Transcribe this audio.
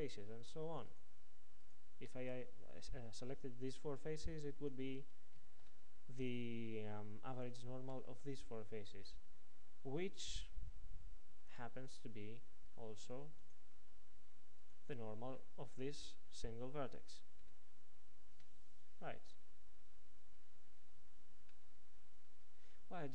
faces, and so on. If I selected these 4 faces, it would be the average normal of these 4 faces, which happens to be also the normal of this single vertex. Right.